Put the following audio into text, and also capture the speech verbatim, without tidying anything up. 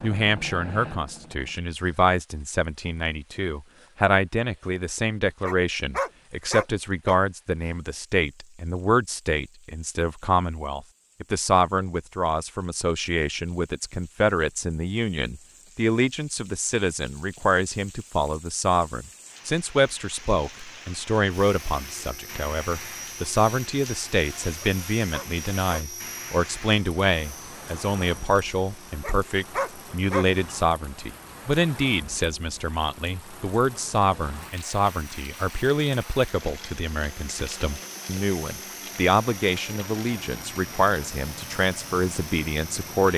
New Hampshire, in her constitution, as revised in seventeen ninety-two, had identically the same declaration, except as regards the name of the state and the word state instead of commonwealth. If the sovereign withdraws from association with its confederates in the Union, the allegiance of the citizen requires him to follow the sovereign. Since Webster spoke, and Story wrote upon the subject, however, the sovereignty of the states has been vehemently denied, or explained away, as only a partial, imperfect, mutilated sovereignty. But indeed, says Mister Motley, the words sovereign and sovereignty are purely inapplicable to the American system. New one. The obligation of allegiance requires him to transfer his obedience accordingly.